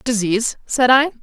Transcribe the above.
"Disease?" said I.